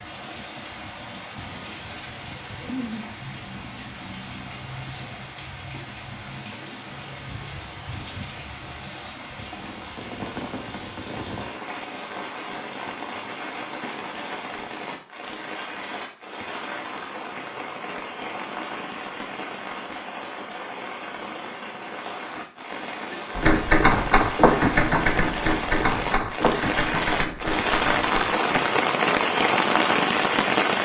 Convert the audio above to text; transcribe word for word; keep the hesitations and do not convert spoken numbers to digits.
(no speech)